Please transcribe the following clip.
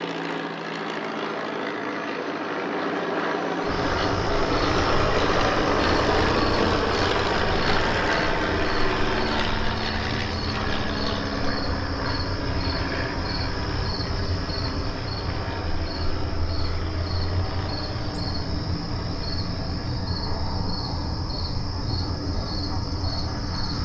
(no speech)